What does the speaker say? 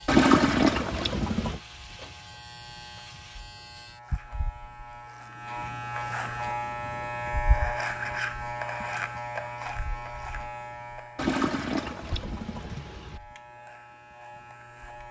(no speech)